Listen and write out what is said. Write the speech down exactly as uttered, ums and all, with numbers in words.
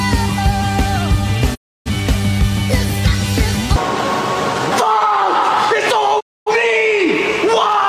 (no speech)